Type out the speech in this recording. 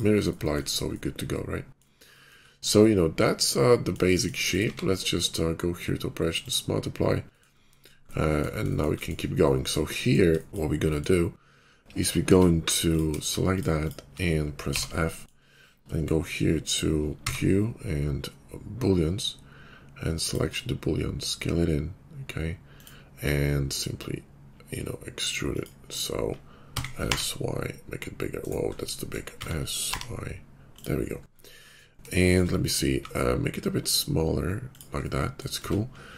mirrors applied, so we're good to go, right? So, you know, that's the basic shape. Let's just go here to operations, multiply, and now we can keep going. So here, what we're going to do is we're going to select that and press F, and go here to Q and booleans, and selection to boolean, scale it in, okay, and simply, you know, extrude it. So SY, make it bigger. Whoa, that's too big. SY, there we go. And let me see, make it a bit smaller, like that. That's cool.